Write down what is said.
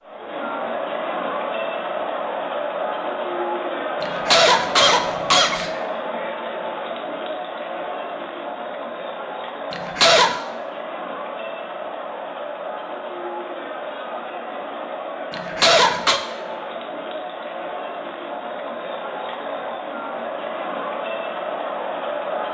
(no speech)